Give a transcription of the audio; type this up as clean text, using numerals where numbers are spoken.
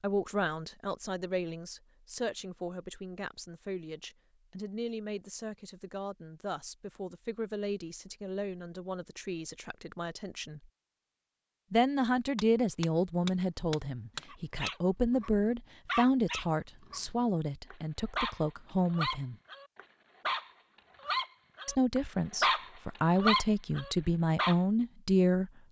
I walked round, outside the railings, searching for her between gaps in the foliage, and had nearly made the circuit of the garden thus before the figure of a lady sitting alone under one of the trees attracted my attention. Then the hunter did as the old woman had told him. He cut open the bird, found its heart, swallowed it, and took the cloak home with him. "There's no difference, for I will take you to be my own dear